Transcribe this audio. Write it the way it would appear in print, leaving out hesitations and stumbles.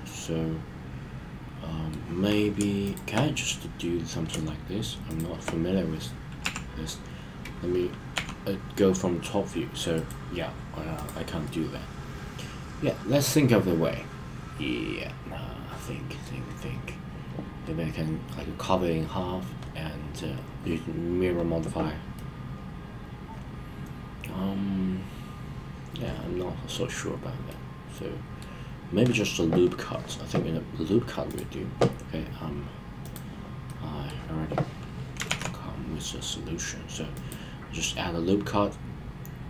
So maybe can I just do something like this? I'm not familiar with this. Let me go from top view. So yeah, I can't do that. Yeah, let's think of the way. Yeah, think. Maybe I can like cover it in half and use mirror modifier. Yeah, I'm not so sure about that. So maybe just a loop cut. I think in a loop cut will do. Okay, I already come with a solution. So just add a loop cut